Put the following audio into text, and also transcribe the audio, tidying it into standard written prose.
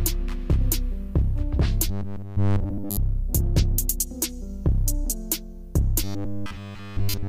(no speech)